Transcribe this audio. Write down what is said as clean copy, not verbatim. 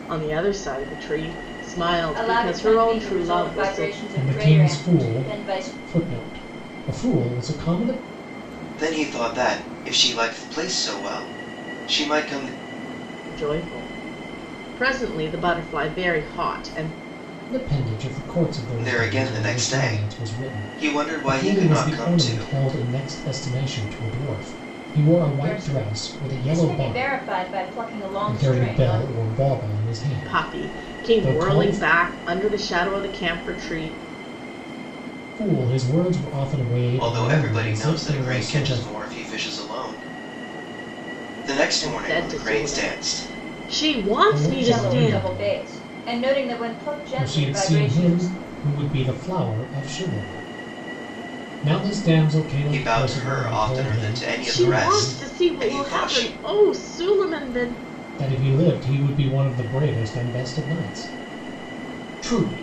on the other side of the tree, smiled because her own true love was so... And the king's fool, footnote, a fool is a common... Then he thought that, if she liked the place so well, she might come... Joyful. Presently the butterfly very hot, and... An appendage of the courts of those... There again the next day, he wondered why he could not come to... held in next estimation to a dwarf. He wore a white dress with a yellow bar, and carried a bell or bauble in his hand. Puffy came whirling back under the shadow of the camphor tree. Fool, his words were often weighed. Although everybody knows that a crane catches more if he fishes alone. The next morning, when the cranes danced. She wants me to stand. And noting that when plucked gently, she had seen him who would be the flower of chivalry. Now this damsel came. He bowed to her oftener than to any of the rest. She wants to see what will happen. Oh, Suleiman bin. That if he lived, he would be one of the bravest and best of knights. Truly,